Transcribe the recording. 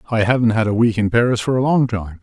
I haven't had a week in Paris for a long time.